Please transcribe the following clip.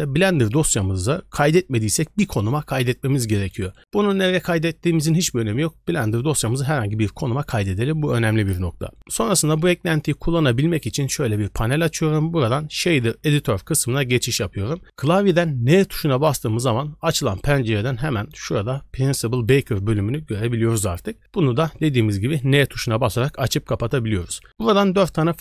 Blender dosyamızda kaydetmediysek bir konuma kaydetmemiz gerekiyor. Bunu nereye kaydettiğimizin hiçbir önemi yok. Blender dosyamızı herhangi bir konuma kaydedelim. Bu önemli bir nokta. Sonrasında bu eklentiyi kullanabilmek için şöyle bir panel açıyorum. Buradan Shader Editor kısmına geçiş yapıyorum. Klavyeden N tuşuna bastığımız zaman açılan pencereden hemen şurada Principal Baker bölümünü görebiliyoruz artık. Bunu da dediğimiz gibi N tuşuna basarak açıp kapatabiliyoruz. Buradan 4 tane